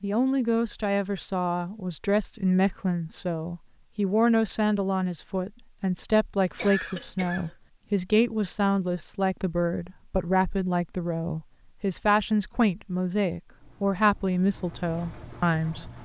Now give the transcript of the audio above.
The only ghost I ever saw was dressed in Mechlin so. He wore no sandal on his foot, and stepped like flakes of snow. His gait was soundless like the bird, but rapid like the roe. His fashions quaint, mosaic, or haply mistletoe times.